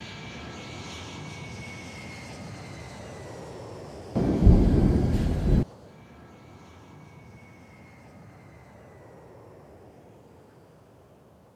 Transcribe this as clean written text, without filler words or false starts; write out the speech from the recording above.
(no speech)